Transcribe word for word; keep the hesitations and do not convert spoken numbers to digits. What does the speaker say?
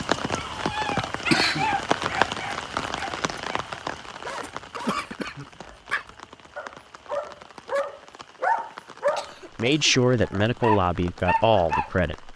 Made sure that Medical Lobby got all the credit.